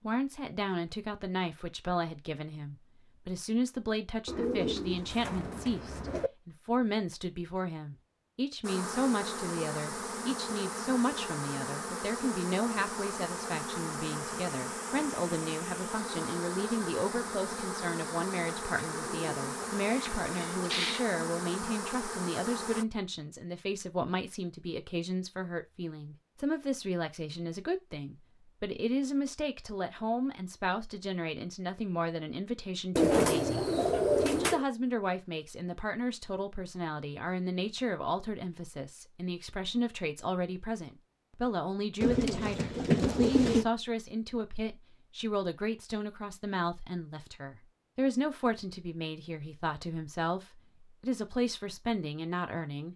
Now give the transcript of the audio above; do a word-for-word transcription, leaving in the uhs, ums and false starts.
Warren sat down and took out the knife which Bella had given him. But as soon as the blade touched the fish, the enchantment ceased, and four men stood before him. Each means so much to the other, each needs so much from the other, that there can be no halfway satisfaction in being together. Friends old and new have a function in relieving the over-close concern of one marriage partner with the other. The marriage partner who is mature will maintain trust in the other's good intentions in the face of what might seem to be occasions for hurt feeling. Some of this relaxation is a good thing, but it is a mistake to let home and spouse degenerate into nothing more than an invitation to be lazy. Changes the husband or wife makes in the partner's total personality are in the nature of altered emphasis, in the expression of traits already present. Bella only drew at the tighter, and fleeing the sorceress into a pit, she rolled a great stone across the mouth and left her. There is no fortune to be made here, he thought to himself. It is a place for spending and not earning.